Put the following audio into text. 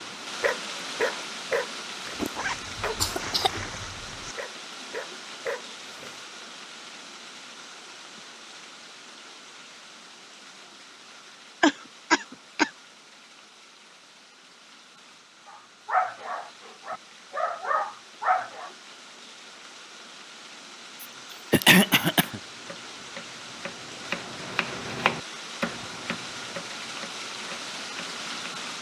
(no speech)